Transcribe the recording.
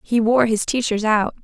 He wore his teachers out.